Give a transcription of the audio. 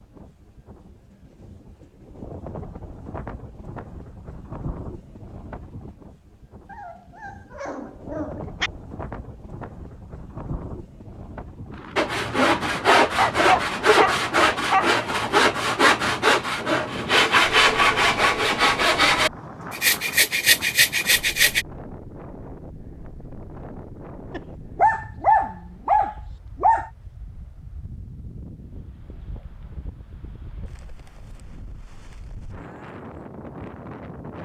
(no speech)